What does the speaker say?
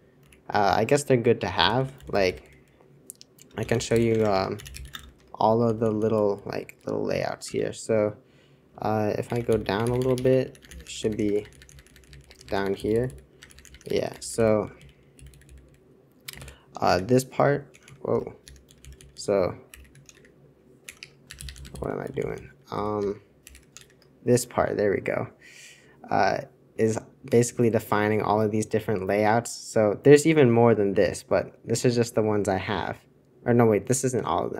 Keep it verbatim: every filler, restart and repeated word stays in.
Uh, I guess they're good to have. Like, I can show you um, all of the little like little layouts here. So uh, if I go down a little bit, it should be down here. Yeah, so uh, this part, whoa, so what am I doing? Um, this part, there we go, uh, is basically defining all of these different layouts. So there's even more than this, but this is just the ones I have. Or no, wait, this isn't all of them.